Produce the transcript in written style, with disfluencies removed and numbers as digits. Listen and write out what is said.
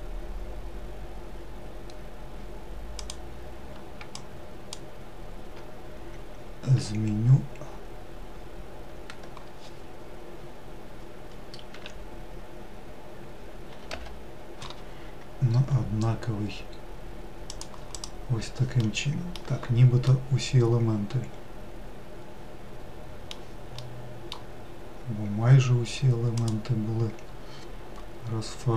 Зміню. На однаковий. Ось таким чином. Так, нібито усі елементи. Бо майже усі елементи були розфарбовані.